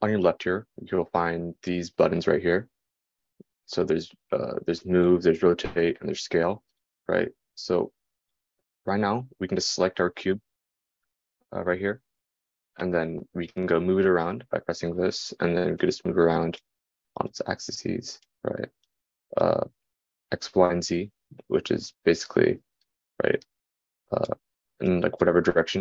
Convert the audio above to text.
on your left here, you'll find these buttons right here. So there's move, there's rotate, and there's scale, right? So right now we can just select our cube right here, and then we can go move it around by pressing this, and then we can just move around on its axes, right? X, Y, and Z, which is basically right in like whatever direction